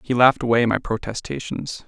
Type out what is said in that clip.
He laughed away my protestations.